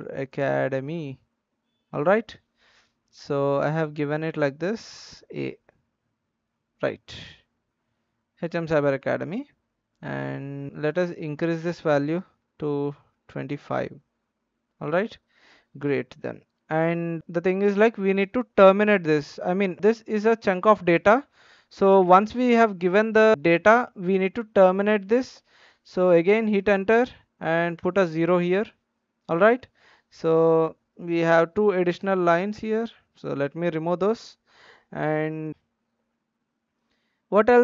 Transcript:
Academy. All right, so I have given it like this, A, right, HM Cyber Academy, and let us increase this value to 25. All right, great then. And the thing is, like, we need to terminate this. I mean, this is a chunk of data, so once we have given the data, we need to terminate this. So again, hit enter and put a 0 here. All right, so we have 2 additional lines here, so let me remove those. And what else